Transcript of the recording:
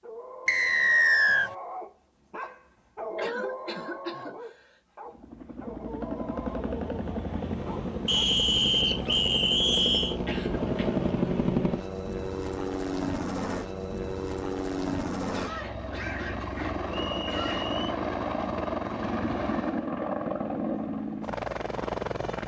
(no speech)